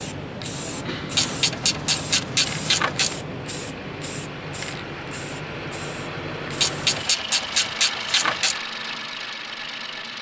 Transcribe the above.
(no speech)